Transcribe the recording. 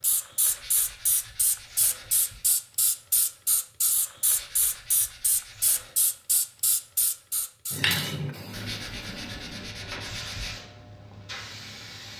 (no speech)